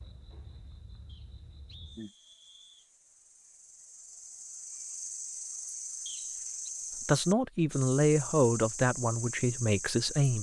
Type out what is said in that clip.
Does not even lay hold of that one which he makes his aim.